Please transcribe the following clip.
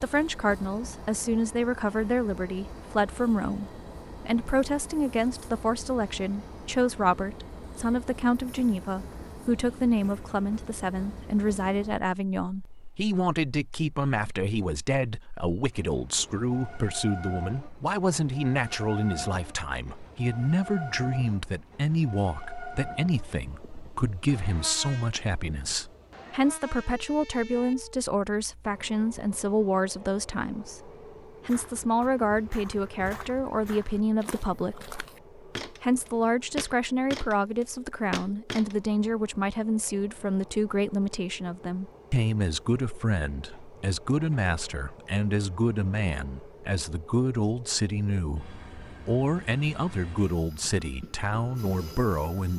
The French cardinals, as soon as they recovered their liberty, fled from Rome, and protesting against the forced election, chose Robert, son of the Count of Geneva, who took the name of Clement VII and resided at Avignon. He wanted to keep him after he was dead. A wicked old screw, pursued the woman. Why wasn't he natural in his lifetime? He had never dreamed that any walk, that anything, could give him so much happiness. Hence the perpetual turbulence, disorders, factions, and civil wars of those times. Hence the small regard paid to a character or the opinion of the public. Hence the large discretionary prerogatives of the crown, and the danger which might have ensued from the too great limitation of them. Came as good a friend, as good a master, and as good a man as the good old city knew, or any other good old city, town, or borough in